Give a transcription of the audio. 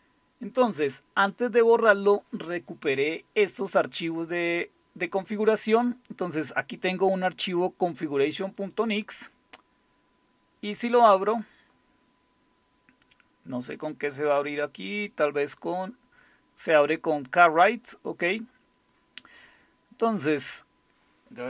Entonces, antes de borrarlo, recuperé estos archivos de configuración. Entonces, aquí tengo un archivo configuration.nix. Y si lo abro, no sé con qué se va a abrir aquí, tal vez se abre con CarWrite, ok. Entonces,